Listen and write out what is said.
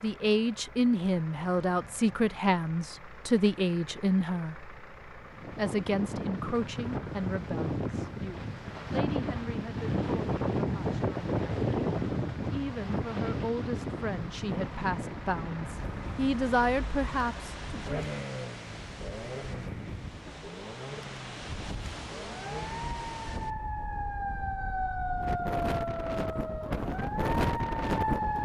The age in him held out secret hands to the age in her, as against encroaching and rebellious youth. Lady Henry had been full of her much. Even for her oldest friend she had passed bounds. He desired perhaps to...